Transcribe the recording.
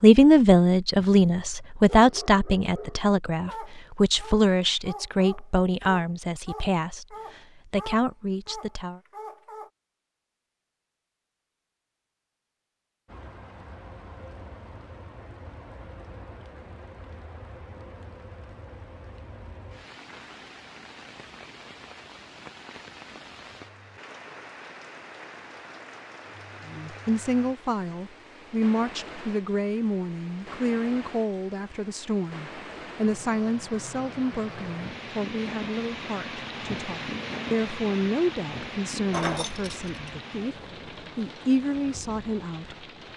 leaving the village of Linus without stopping at the telegraph, which flourished its great bony arms as he passed. The Count reached the tower. In single file, we marched through the gray morning, clearing cold after the storm, and the silence was seldom broken, for we had little heart to talk. Therefore, no doubt concerning the person of the thief, we eagerly sought him out,